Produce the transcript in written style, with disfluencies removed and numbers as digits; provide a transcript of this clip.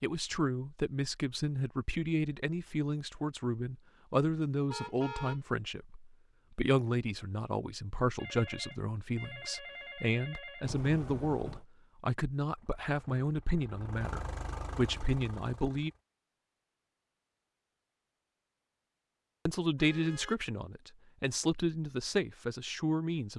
It was true that Miss Gibson had repudiated any feelings towards Reuben other than those of old-time friendship, but young ladies are not always impartial judges of their own feelings, and, as a man of the world, I could not but have my own opinion on the matter, which opinion I believed penciled a dated inscription on it, and slipped it into the safe as a sure means of